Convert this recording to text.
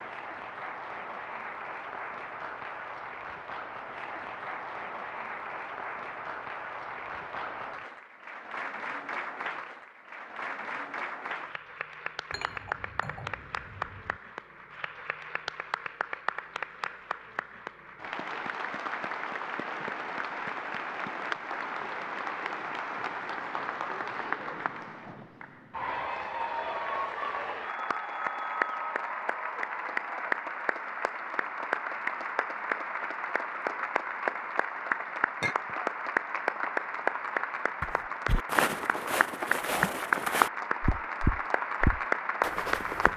(no speech)